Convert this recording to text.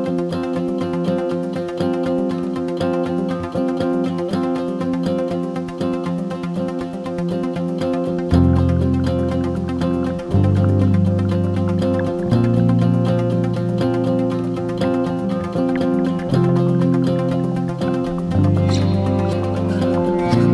(no speech)